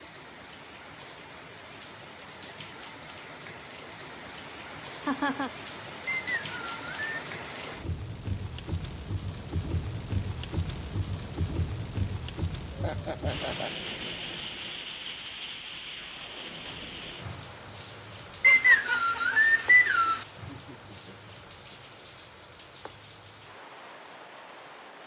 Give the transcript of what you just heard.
(no speech)